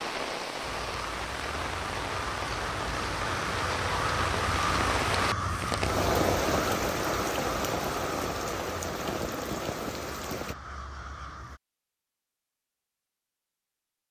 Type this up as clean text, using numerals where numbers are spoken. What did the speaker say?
(no speech)